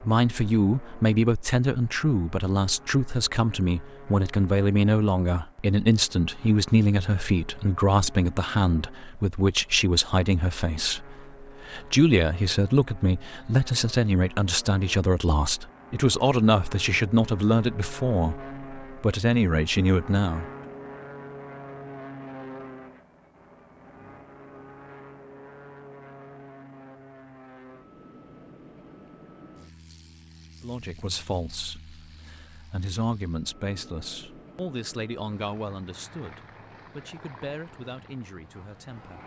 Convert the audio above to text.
Mine for you may be both tender and true, but alas, truth has come to me when it can veil me no longer." In an instant he was kneeling at her feet and grasping at the hand with which she was hiding her face. "Julia," he said, "look at me. Let us at any rate understand each other at last." It was odd enough that she should not have learned it before, but at any rate she knew it now. Logic was false, and his arguments baseless. All this Lady Ongar well understood, but she could bear it without injury to her temper.